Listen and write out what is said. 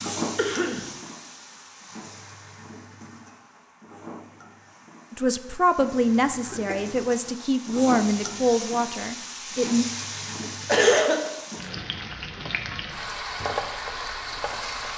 It was probably necessary if it was to keep warm in the cold water.